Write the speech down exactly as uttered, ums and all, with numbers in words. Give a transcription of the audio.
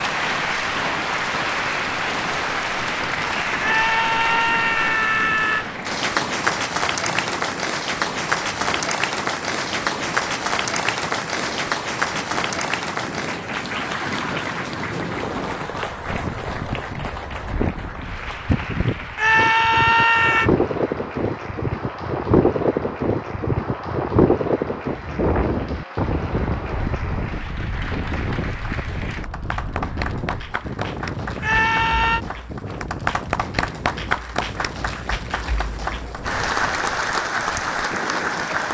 (no speech)